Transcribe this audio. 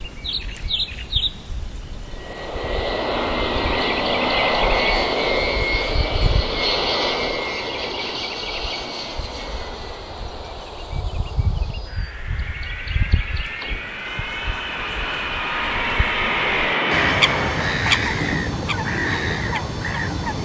(no speech)